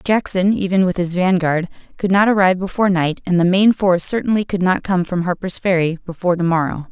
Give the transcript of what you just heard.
Jackson, even with his vanguard, could not arrive before night, and the main force certainly could not come from Harper's Ferry before the morrow.